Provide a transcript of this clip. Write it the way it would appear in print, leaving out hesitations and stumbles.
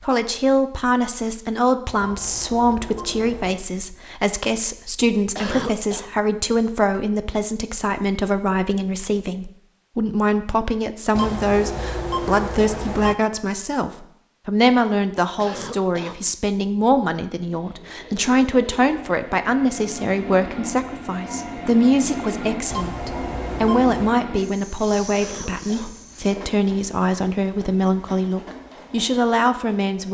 College Hill, Parnassus, and Old Plum swarmed with cheery faces as guests, students, and professors hurried to and fro in the pleasant excitement of arriving and receiving. "Wouldn't mind popping at some of those bloodthirsty blackguards myself." From them I learned the whole story of his spending more money than he ought, and trying to atone for it by unnecessary work and sacrifice. The music was excellent, and well it might be when Apollo waved the baton, said, turning his eyes on her with a melancholy look. "You should allow for a man's